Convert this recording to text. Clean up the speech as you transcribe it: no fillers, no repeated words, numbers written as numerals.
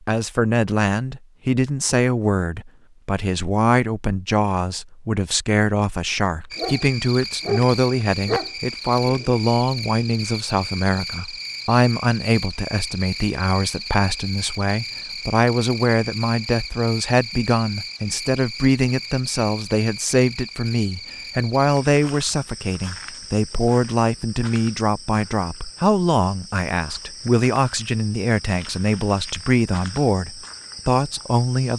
As for Ned Land, he didn't say a word, but his wide-open jaws would have scared off a shark. Keeping to its northerly heading, it followed the long windings of South America. I'm unable to estimate the hours that passed in this way, but I was aware that my death throes had begun. Instead of breathing it themselves, they had saved it for me, and while they were suffocating, they poured life into me drop by drop. "How long," I asked, "will the oxygen in the air tanks enable us to breathe on board?" Thoughts only of